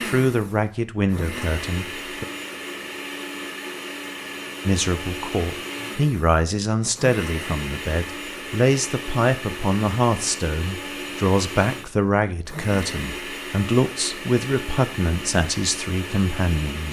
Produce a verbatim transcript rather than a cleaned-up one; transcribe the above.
through the ragged window curtain, the miserable corpse. He rises unsteadily from the bed, lays the pipe upon the hearthstone, draws back the ragged curtain, and looks with repugnance at his three companions.